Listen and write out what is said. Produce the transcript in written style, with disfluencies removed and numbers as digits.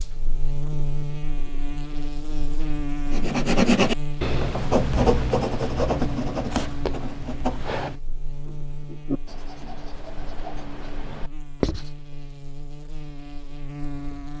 (no speech)